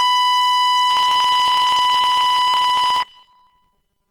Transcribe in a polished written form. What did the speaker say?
(no speech)